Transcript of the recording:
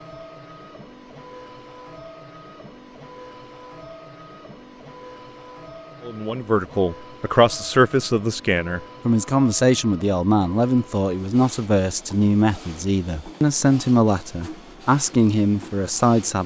Holding one vertical across the surface of the scanner. From his conversation with the old man, Levin thought he was not averse to new methods either. Anna sent him a letter, asking him for a side saddle